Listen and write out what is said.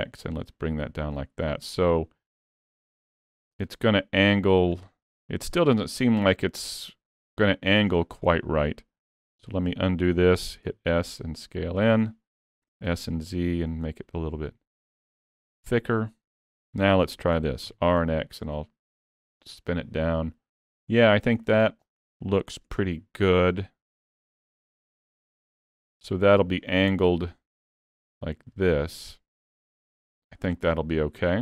X, and let's bring that down like that. So it's going to angle, it still doesn't seem like it's going to angle quite right. So let me undo this, hit S and scale in, S and Z, and make it a little bit thicker. Now let's try this, R and X, and I'll spin it down. Yeah, I think that looks pretty good. So that'll be angled like this. I think that'll be okay.